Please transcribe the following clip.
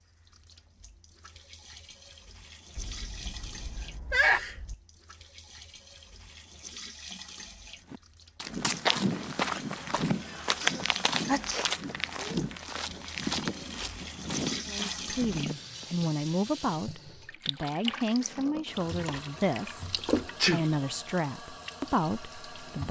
Cleaning, and when I move about, the bag hangs from my shoulder like this by another strap.